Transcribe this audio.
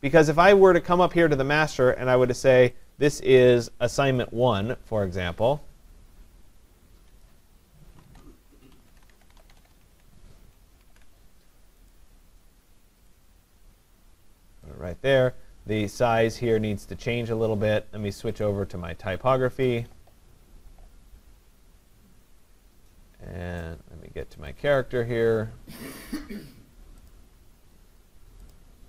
Because if I were to come up here to the master and I were to say, this is assignment 1, for example, right there. The size here needs to change a little bit. Let me switch over to my typography. And let me get to my character here.